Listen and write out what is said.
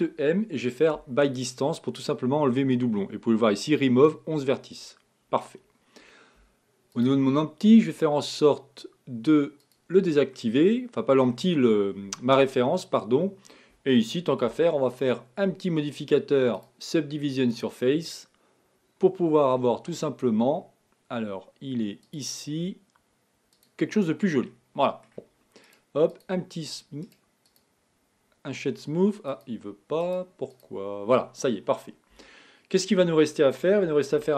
M et je vais faire by distance pour tout simplement enlever mes doublons. Et vous pouvez le voir ici, remove 11 vertices. Parfait. Au niveau de mon empty, je vais faire en sorte de le désactiver. Enfin, pas l'empty, ma référence, pardon. Et ici, tant qu'à faire, on va faire un petit modificateur Subdivision Surface pour pouvoir avoir tout simplement, alors il est ici, quelque chose de plus joli. Voilà. Hop, un shade smooth. Ah, il veut pas. Pourquoi? Voilà, ça y est, parfait. Qu'est-ce qu'il va nous rester à faire? Il va nous rester à faire